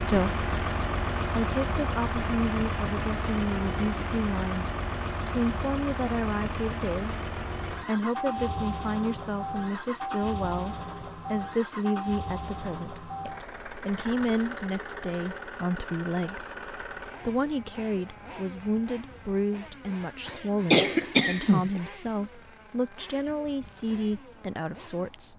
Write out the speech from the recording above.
I take this opportunity of addressing you with these few lines to inform you that I arrived here today, and hope that this may find yourself and Mrs. Still well, as this leaves me at the present. And came in next day on 3 legs. The one he carried was wounded, bruised, and much swollen, and Tom himself looked generally seedy and out of sorts.